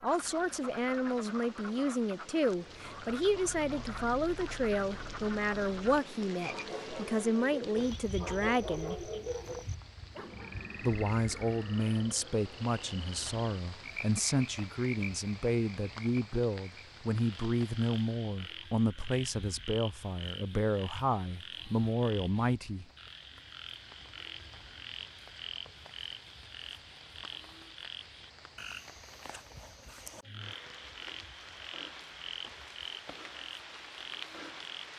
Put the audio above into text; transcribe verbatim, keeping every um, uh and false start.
All sorts of animals might be using it too, but he decided to follow the trail no matter what he met, because it might lead to the dragon. The wise old man spake much in his sorrow, and sent you greetings and bade that ye build, when he breathed no more, on the place of his balefire a barrow high, memorial mighty.